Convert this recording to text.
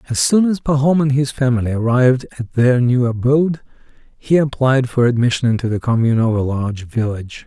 As soon as Pahom and his family arrived at their new abode, he applied for admission into the commune of a large village.